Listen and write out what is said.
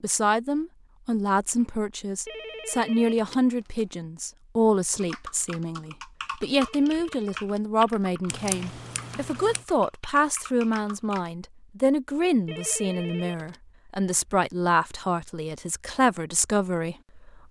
Beside them, on laths and perches, sat nearly 100 pigeons, all asleep, seemingly. But yet they moved a little when the robber maiden came. If a good thought passed through a man's mind, then a grin was seen in the mirror, and the sprite laughed heartily at his clever discovery.